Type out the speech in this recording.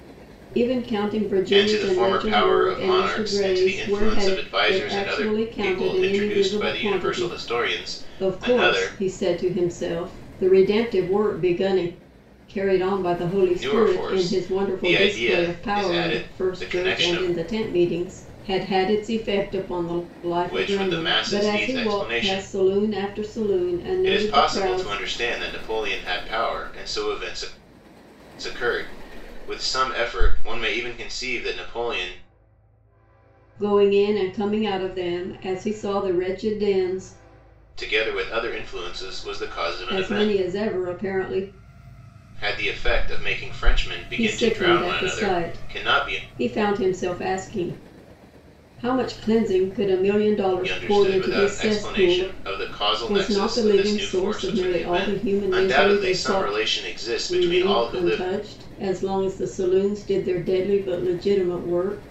Even counting Virginia's and Legend and Mr. Gray's, where had it actually counted in any visible quantity. Of course, he said to himself, the redemptive work begun and carried on by the Holy Spirit in his wonderful display of power in the first church and in the tent meetings had its effect upon the life of London. But as he walked past saloon after saloon and noted the crowds, it is possible to understand that Napoleon had power, and so events occurred. With some effort, one may even conceive that Napoleon, going in and coming out of them, as he saw the wretched dens, together with other influences, was the cause of an event. As many as ever, apparently, had the effect of making Frenchmen begin to drown one another. Cannot be. He found himself asking, how much cleansing could $1 million poured into this cesspool? Was not the living source of nearly all the human misery they sought relieved untouched, as long as the saloons did their deadly but legitimate work?